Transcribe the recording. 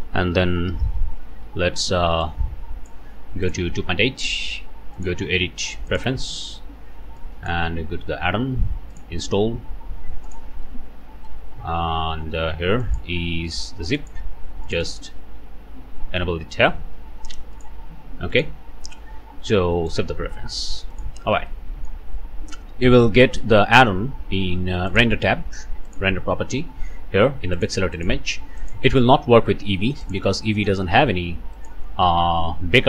and then let's go to 2.8, go to edit preference and go to the add-on, install, and here is the zip. Just enable it here. Okay, so save the preference. Alright, you will get the add-on in render tab, render property here in the pixelated image. It will not work with Eevee because Eevee doesn't have any backup